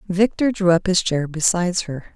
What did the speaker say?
Victor drew up his chair beside her.